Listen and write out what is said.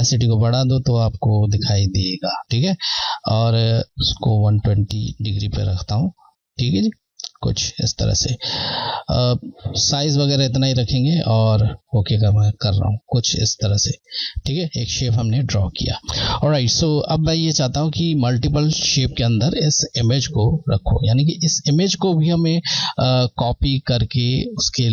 Opacity को बढ़ा दो तो आपको दिखाई देगा, ठीक है। और उसको 120 डिग्री पे रखता हूँ, ठीक है जी, कुछ इस तरह से। साइज वगैरह इतना ही रखेंगे और ओके कर रहा हूँ कुछ इस तरह से, ठीक है। एक शेप हमने ड्रॉ किया। ऑलराइट, सो अब मैं ये चाहता हूँ कि मल्टीपल शेप के अंदर इस इमेज को रखो, यानी कि इस इमेज को भी हमें कॉपी करके उसके